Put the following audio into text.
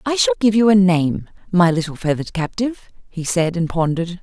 "I shall give you a name, my little feathered captive," he said and pondered.